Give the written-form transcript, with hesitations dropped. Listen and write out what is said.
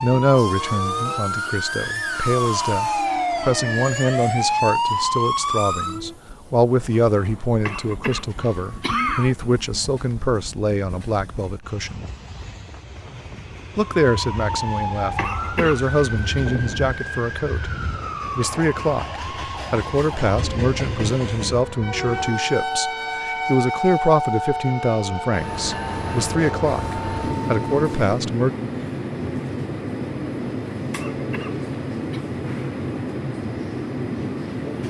No, no, returned Monte Cristo, pale as death, pressing one hand on his heart to still its throbbings, while with the other he pointed to a crystal cover, beneath which a silken purse lay on a black velvet cushion. "Look there," said Maximilian, laughing. "There is her husband changing his jacket for a coat." It was 3 o'clock. At 1:15, a merchant presented himself to insure 2 ships. It was a clear profit of 15,000 francs. It was 3 o'clock. At 1:15, a merchant...